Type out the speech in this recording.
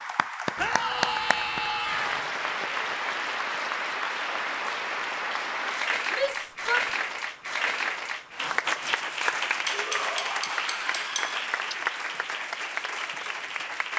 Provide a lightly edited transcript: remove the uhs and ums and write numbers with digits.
(no speech)